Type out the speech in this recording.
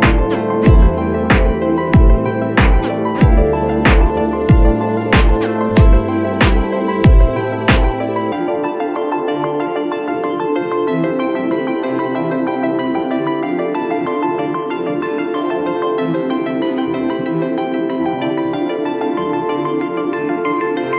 (no speech)